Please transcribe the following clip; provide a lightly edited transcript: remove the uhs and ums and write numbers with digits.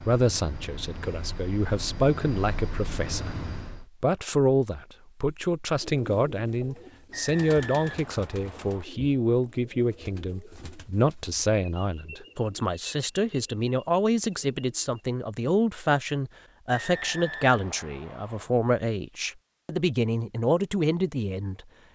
"Brother Sancho," said Carrasco, "you have spoken like a professor. But for all that, put your trust in God and in Señor Don Quixote, for he will give you a kingdom, not to say an island." Towards my sister, his demeanor always exhibited something of the old-fashioned, affectionate gallantry of a former age. At the beginning, in order to end at the end,